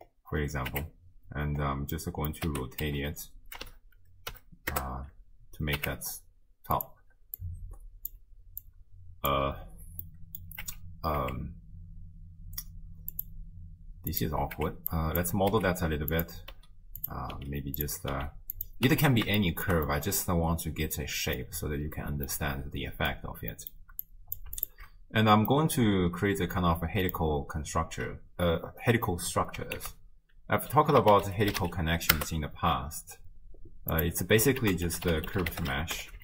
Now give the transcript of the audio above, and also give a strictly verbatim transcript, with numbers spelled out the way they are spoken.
for example, and I'm just going to rotate it uh, to make that top. Uh, um, this is awkward. Uh, let's model that a little bit. Uh, maybe just uh, it can be any curve. I just want to get a shape so that you can understand the effect of it. And I'm going to create a kind of a helical constructor, uh, helical structures. I've talked about helical connections in the past. Uh, it's basically just a curved mesh